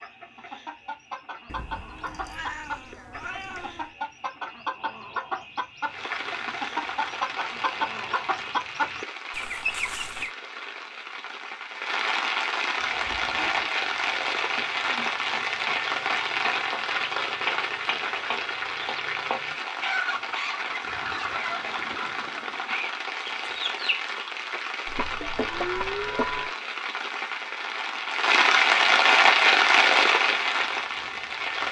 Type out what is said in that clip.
(no speech)